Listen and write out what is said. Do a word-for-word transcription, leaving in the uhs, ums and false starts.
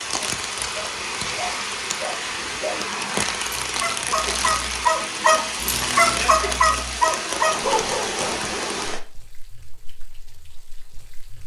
(no speech)